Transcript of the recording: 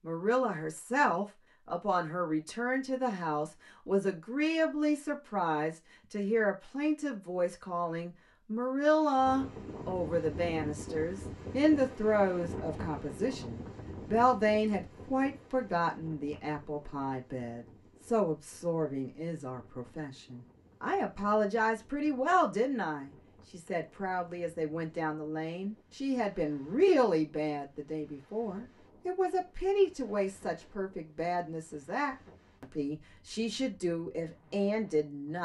Marilla herself, upon her return to the house, was agreeably surprised to hear a plaintive voice calling "Marilla" over the banisters. In the throes of composition, Belvane had quite forgotten the apple pie bed. So absorbing is our profession. "I apologized pretty well, didn't I?" she said proudly as they went down the lane. She had been really bad the day before. It was a pity to waste such perfect badness as that. She should do if Anne did not.